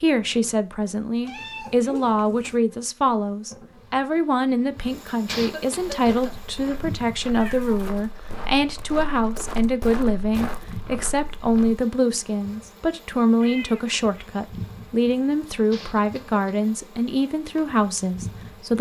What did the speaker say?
"Here," she said presently, "is a law which reads as follows. Everyone in the Pink Country is entitled to the protection of the ruler, and to a house and a good living, except only the Blueskins." But Tourmaline took a shortcut, leading them through private gardens and even through houses,